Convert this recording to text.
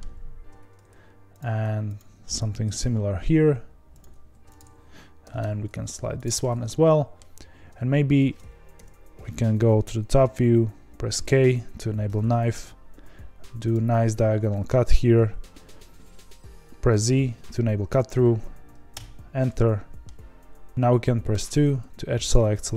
and something similar here, and we can slide this one as well, and maybe we can go to the top view, press K to enable knife, do a nice diagonal cut here, press Z to enable cut through, enter. Now we can press 2 to edge select